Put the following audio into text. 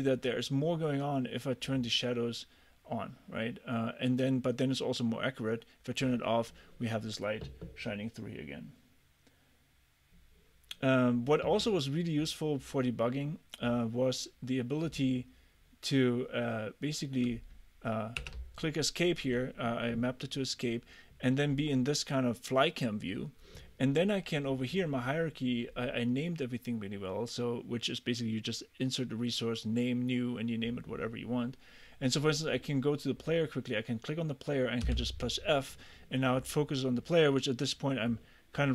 that there's more going on if I turn the shadows on, right? But then it's also more accurate. If I turn it off, we have this light shining through here again. What also was really useful for debugging was the ability to basically click escape here. I mapped it to escape, and then be in this kind of fly cam view. And then I can, over here in my hierarchy, I named everything really well. So, which is basically you just insert the resource, name new, and you name it whatever you want. And so, for instance, I can go to the player quickly. I can click on the player and can just press F, and now it focuses on the player, which at this point I'm